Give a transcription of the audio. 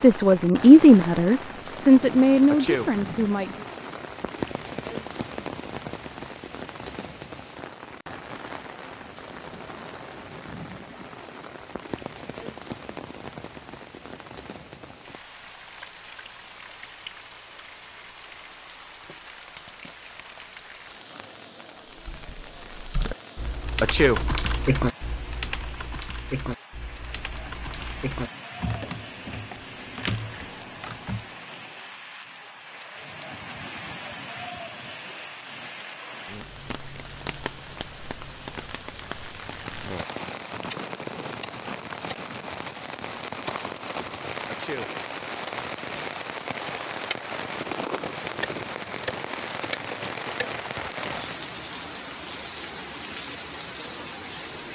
This was an easy matter, since it made no difference who might... Achoo.